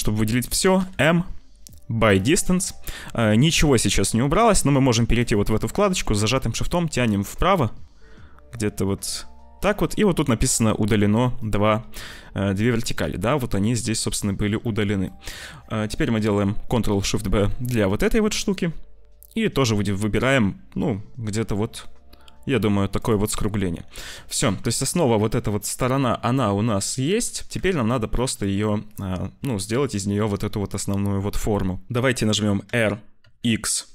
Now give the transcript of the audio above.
Чтобы выделить все, M, by distance. Ничего сейчас не убралось, но мы можем перейти вот в эту вкладочку, с зажатым шифтом тянем вправо, где-то вот так вот, и вот тут написано удалено 2 вертикали, да, вот они здесь, собственно, были удалены. Теперь мы делаем Ctrl-Shift-B для вот этой вот штуки, и тоже выбираем, ну, где-то вот, я думаю, такое вот скругление. Все, то есть основа, вот эта вот сторона, она у нас есть. Теперь нам надо просто ее, ну, сделать из нее вот эту вот основную вот форму. Давайте нажмем R, X,